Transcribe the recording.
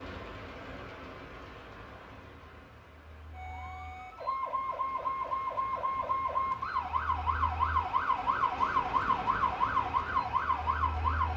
(no speech)